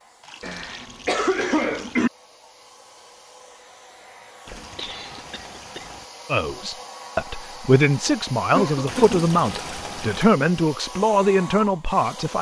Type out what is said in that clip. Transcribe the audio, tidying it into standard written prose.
O's. Within 6 miles of the foot of the mountain. Determined to explore the internal parts if